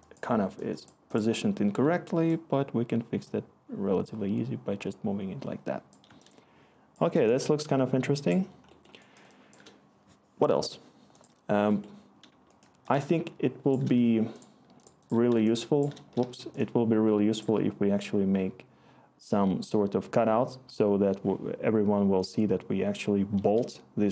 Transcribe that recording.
kind of is positioned incorrectly, but we can fix that relatively easy by just moving it like that. Okay, this looks kind of interesting. What else? I think it will be really useful. Whoops! It will be really useful if we actually make some sort of cutouts so that everyone will see that we actually bolt this